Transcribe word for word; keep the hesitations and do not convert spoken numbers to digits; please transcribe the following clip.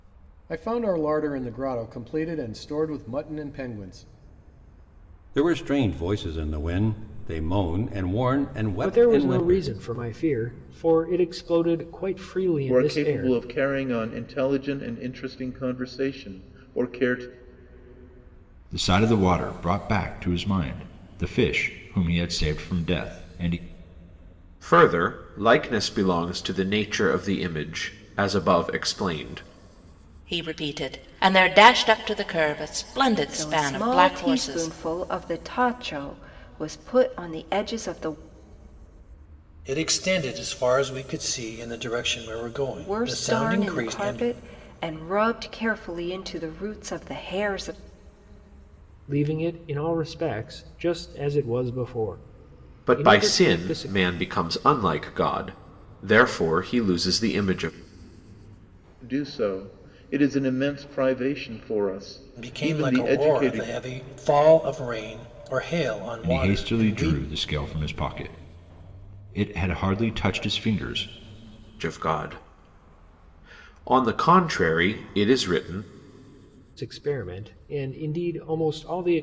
I found our larder in the grotto completed and stored with mutton and penguins. There were strange voices in the wind. They moaned and warned and wept. But there was no reason for my fear, for it exploded quite freely in this air. We're capable of carrying on intelligent and interesting conversation, or cared. The sight of the water brought back to his mind the fish whom he had saved from death, and he... Further, likeness belongs to the nature of the image, as above explained. He repeated, and there dashed up to the curve a splendid so span a of black horses. A teaspoonful of the tacho was put on the edges of the... It extended as far as we could see in the direction we were going. The sound increased in the carpet and... and rubbed carefully into the roots of the hairs of... leaving it, in all respects, just as it was before. But in by sin, man becomes unlike God. Therefore, he loses the image of... Do so. It is an immense privation for us. It became Even like the a educated... roar of the heavy fall of rain or hail on and water. He hastily and drew we... the scale from his pocket. It had hardly touched his fingers. Of God. On the contrary, it is written... Experiment, and indeed almost all the